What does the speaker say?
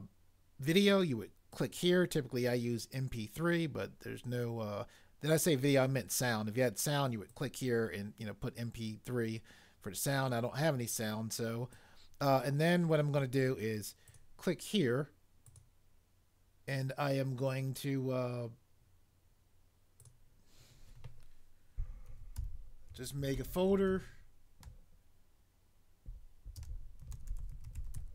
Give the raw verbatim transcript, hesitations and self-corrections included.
video, you would click here. Typically I use M P three, but there's no, uh, did I say video? I meant sound. If you had sound, you would click here and, you know, put M P three for the sound. I don't have any sound. So, uh, and then what I'm going to do is click here, and I am going to, uh, just make a folder.